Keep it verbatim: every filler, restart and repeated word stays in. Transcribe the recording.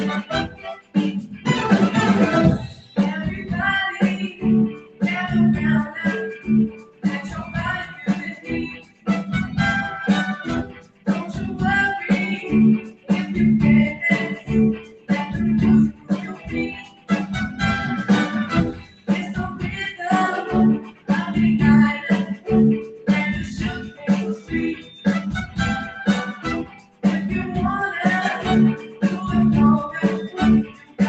(no speech)